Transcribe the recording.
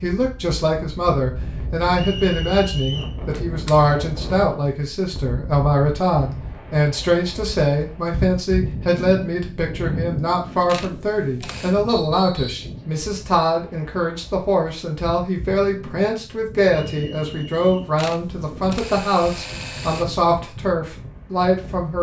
He looked just like his mother, and I had been imagining that he was large and stout like his sister, Elmira Todd, and, strange to say, my fancy had led me to picture him not far from 30 and a little loutish. Mrs. Todd encouraged the horse until he fairly pranced with gaiety as we drove round to the front of the house on the soft turf. Light from her